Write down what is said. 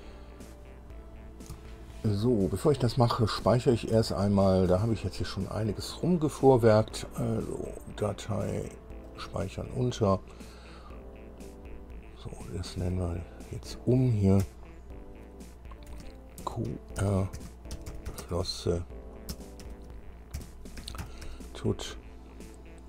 So, bevor ich das mache, speichere ich erst einmal, da habe ich jetzt hier schon einiges rumgefuhrwerkt, also Datei speichern unter, so, das nennen wir jetzt hier, QR Flosse tut